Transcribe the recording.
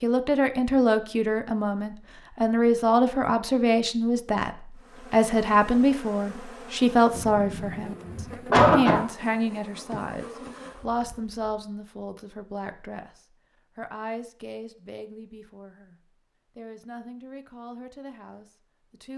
He looked at her interlocutor a moment, and the result of her observation was that, as had happened before, she felt sorry for him. Her hands, hanging at her sides, lost themselves in the folds of her black dress. Her eyes gazed vaguely before her. There was nothing to recall her to the house. The two